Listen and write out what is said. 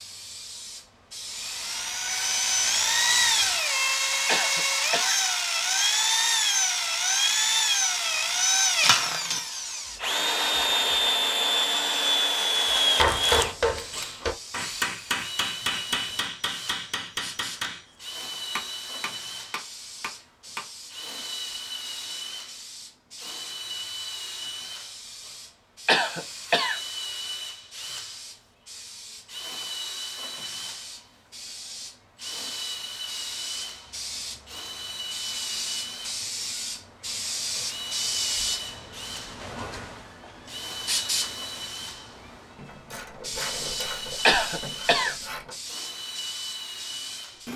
(no speech)